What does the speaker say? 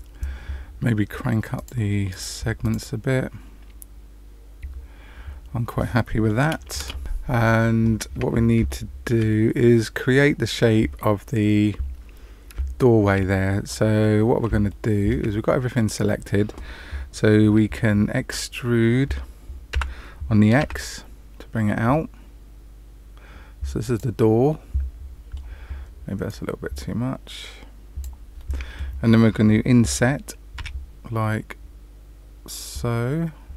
Maybe crank up the segments a bit. I'm quite happy with that. And what we need to do is create the shape of the doorway there. So what we're going to do is we've got everything selected, so we can extrude on the X to bring it out. So this is the door. Maybe that's a little bit too much. And then we're going to inset like so.